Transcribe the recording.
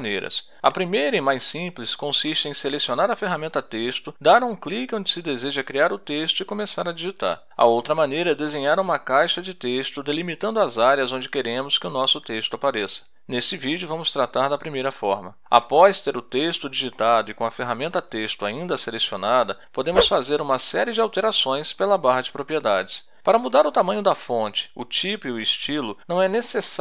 maneiras. A primeira e mais simples consiste em selecionar a ferramenta Texto, dar um clique onde se deseja criar o texto e começar a digitar. A outra maneira é desenhar uma caixa de texto delimitando as áreas onde queremos que o nosso texto apareça. Neste vídeo vamos tratar da primeira forma. Após ter o texto digitado e com a ferramenta Texto ainda selecionada, podemos fazer uma série de alterações pela barra de propriedades. Para mudar o tamanho da fonte, o tipo e o estilo, não é necessário